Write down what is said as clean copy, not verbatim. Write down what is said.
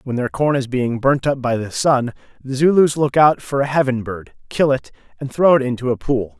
When their corn is being burnt up by the sun, the Zulus look out for a heaven bird, kill it, and throw it into a pool.